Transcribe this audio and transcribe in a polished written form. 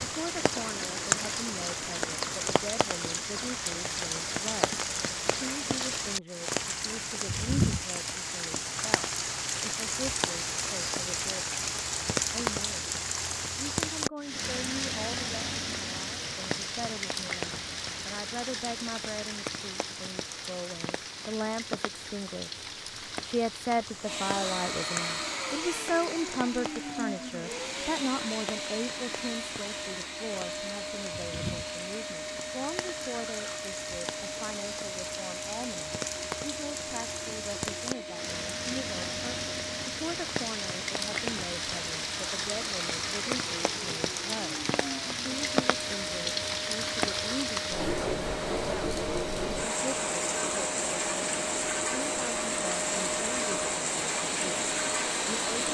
Before the coroner, there had been no evidence that the dead woman didn't drink Wayne's blood. He was injured, refused to give any details concerning himself, and for this reason chose to report them. Oh no. You think I'm going to blame you all the rest of my life? Then it is better with me now. But I'd rather beg my bread in the street than go away. The lamp was extinguished. She had said that the firelight was enough. It was so encumbered with furniture that not more than 8 or 10 square feet of floor can have been available for movement. Long before there existed a financial reform almanac, Eagles practically represented that man in his own person. Before the coroner, there had been no evidence that the dead woman didn't drink Wayne's blood. She was injured, refused to give any details